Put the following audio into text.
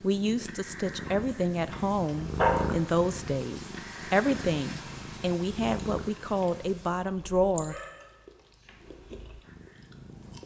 We used to stitch everything at home in those days, everything, and we had what we called a bottom drawer.